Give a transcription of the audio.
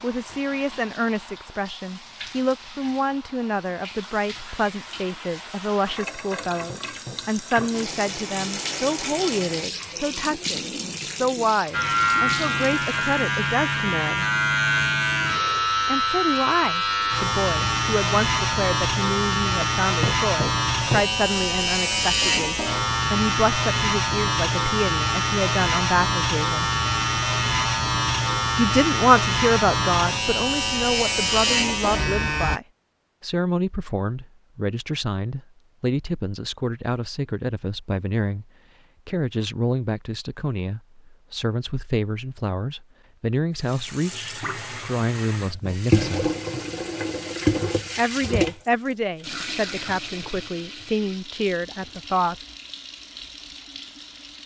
With a serious and earnest expression, he looked from one to another of the bright, pleasant faces of the luscious schoolfellows, and suddenly said to them, "So holy it is, so touching, so wise, and so great a credit it does to merit." "And so do I," the boy, who had once declared that he knew he had found a sword, cried suddenly and unexpectedly, and he blushed up to his ears like a peony, as he had done on that occasion. "You didn't want to hear about God, but only to know what the brother you love lives by." Ceremony performed, register signed, Lady Tippins escorted out of sacred edifice by Veneering, carriages rolling back to Staconia, servants with favours and flowers, Veneering's house reached, drawing room most magnificent. Every day, said the captain quickly, seeming cheered at the thought.